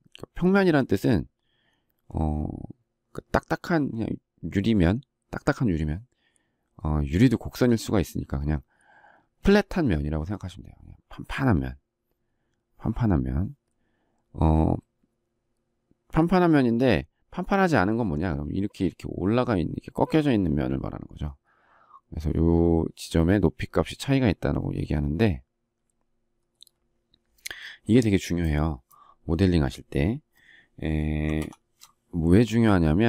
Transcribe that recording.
평면이란 뜻은 딱딱한 그냥 유리면, 딱딱한 유리면, 유리도 곡선일 수가 있으니까 그냥 플랫한 면이라고 생각하시면 돼요. 그냥 판판한 면, 판판한 면. 판판한 면인데 판판하지 않은 건 뭐냐? 그럼 이렇게 올라가 있는, 이렇게 꺾여져 있는 면을 말하는 거죠. 그래서 요 지점에 높이값이 차이가 있다고 얘기하는데, 이게 되게 중요해요. 모델링 하실 때. 왜 중요하냐면